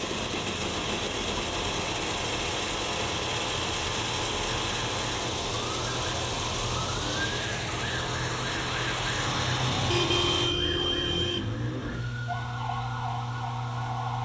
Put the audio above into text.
(no speech)